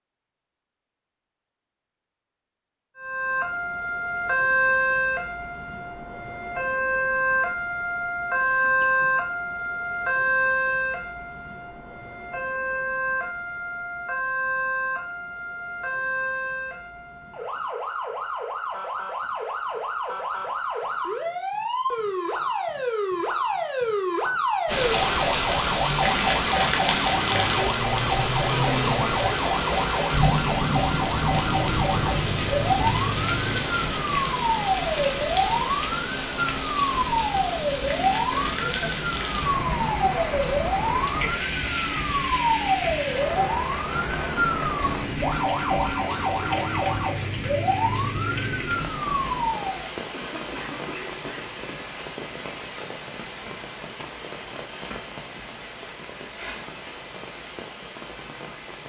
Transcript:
(no speech)